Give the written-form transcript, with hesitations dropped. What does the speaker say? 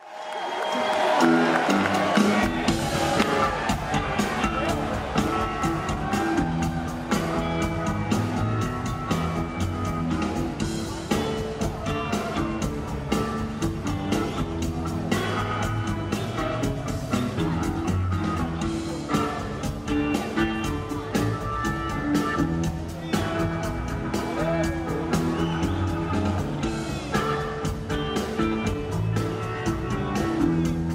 (no speech)